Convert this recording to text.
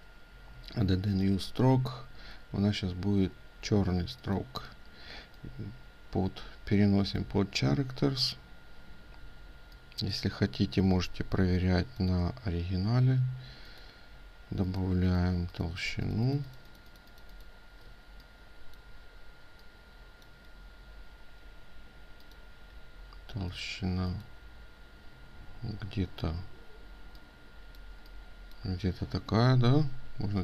add new stroke, она сейчас будет черный stroke. Переносим под characters. Если хотите, можете проверять на оригинале. Добавляем толщину. Толщина где-то такая, да? Можно